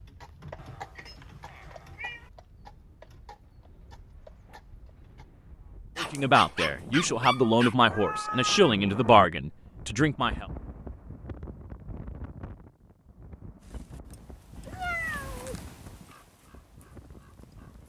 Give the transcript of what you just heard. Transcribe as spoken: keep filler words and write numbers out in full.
About there, you shall have the loan of my horse and a shilling into the bargain to drink my health.